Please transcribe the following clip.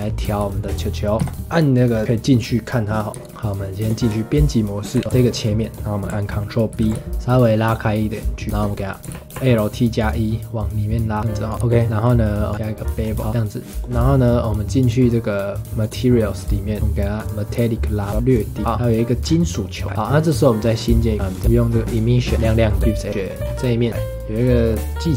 来调我们的球球，按那个可以进去看它好了。好，我们先进去编辑模式这个切面，然后我们按 Ctrl B， 稍微拉开一点去，然后我们给它 Alt+1往里面拉，这样子哈 ，OK。然后呢，加一个 Bevel 这样子，然后呢，我们进去这个 Materials 里面，我们给它 Metallic 拉略低，好，还有一个金属球。好，那这时候我们再新建一个，用这个 Emission 亮亮的绿色，这一面有一个技